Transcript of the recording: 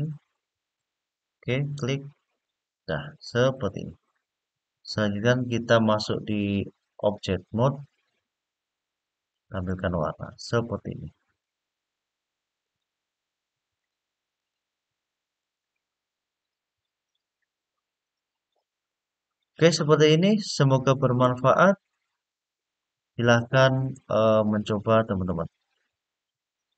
Oke, klik. Nah, seperti ini. Selanjutnya kita masuk di object mode. Tampilkan warna seperti ini. Oke, seperti ini. Semoga bermanfaat. Silahkan mencoba teman-teman.